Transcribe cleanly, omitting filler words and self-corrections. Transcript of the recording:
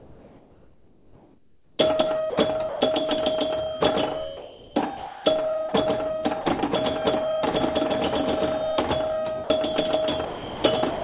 (no speech)